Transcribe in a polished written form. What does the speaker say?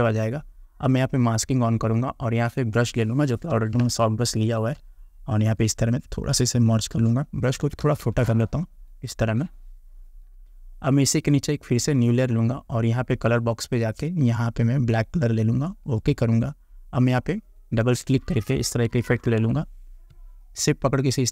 आ जाएगा। अब मैं यहाँ पे मास्किंग ऑन करूँगा और यहाँ पे ब्रश ले लूँगा जो कि ऑलरेडी मैंने सॉफ्ट ब्रश लिया हुआ है, और यहाँ पे इस तरह मैं थोड़ा सा इसे मर्ज कर लूँगा। ब्रश को थोड़ा छोटा कर लेता हूँ इस तरह में। अब मैं इसी के नीचे एक फिर से न्यू लेयर लूँगा और यहाँ पे कलर बॉक्स पे जाके यहाँ पे मैं ब्लैक कलर ले लूँगा, ओके करूँगा। अब मैं यहाँ पे डबल क्लिक करके इस तरह का इफेक्ट ले लूँगा, सिर्फ पकड़ के इसे